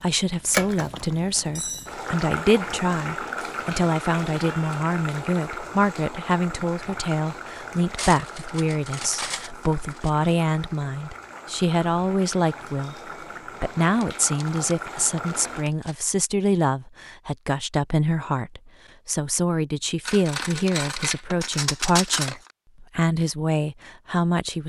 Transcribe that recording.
I should have so loved to nurse her, and I did try, until I found I did more harm than good. Margaret, having told her tale, leant back with weariness, both of body and mind. She had always liked Will, but now it seemed as if a sudden spring of sisterly love had gushed up in her heart. So sorry did she feel to hear of his approaching departure, and his way, how much he was